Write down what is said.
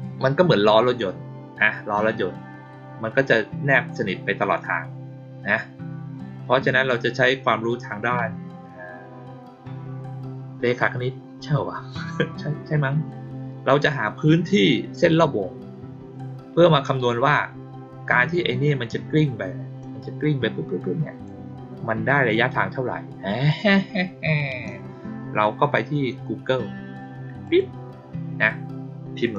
มันก็เหมือนล้อรถยนต์ล้อรถยนต์มันก็จะแนบสนิทไปตลอดทางนะเพราะฉะนั้นเราจะใช้ความรู้ทางด้านเลขาคณิตใช่ป่ะ ใช่มั้งเราจะหาพื้นที่เส้นรอบวงเพื่อมาคำนวณว่าการที่ไอ้นี่มันจะกลิ้งไปปุ๊บเนี่ยมันได้ระยะทางเท่าไหร่เราก็ไปที่ Google ปิ๊บนะพิมพ์